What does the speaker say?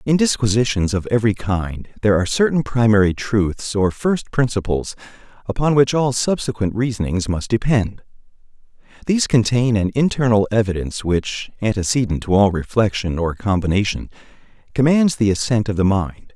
In disquisitions of every kind, there are certain primary truths or first principles upon which all subsequent reasonings must depend. These contain an internal evidence which, antecedent to all reflection or combination, commands the assent of the mind,